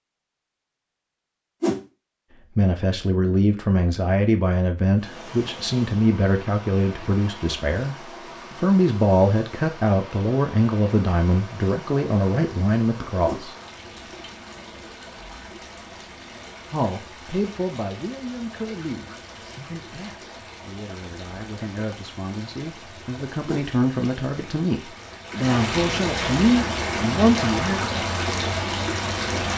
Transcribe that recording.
Manifestly relieved from anxiety by an event which seemed to me better calculated to produce despair, Firmby's ball had cut out the lower angle of the diamond directly on a right line with the cross. All paid for by William Curlew, 2nd S, reiterated I with an air of despondency, as the company turned from the target to me. Down 4 shots to me, and 1 to you.